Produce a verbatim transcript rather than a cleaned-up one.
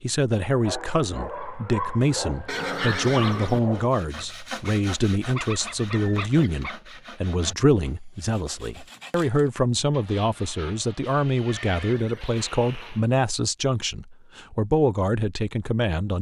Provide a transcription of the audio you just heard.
He said that Harry's cousin, Dick Mason, had joined the Home Guards, raised in the interests of the old Union, and was drilling zealously. Harry heard from some of the officers that the Army was gathered at a place called Manassas Junction, where Beauregard had taken command on